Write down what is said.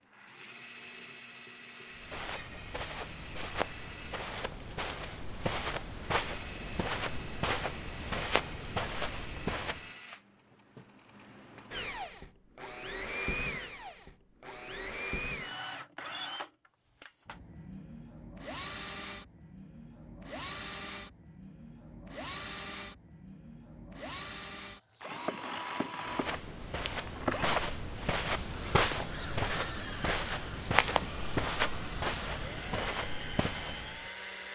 (no speech)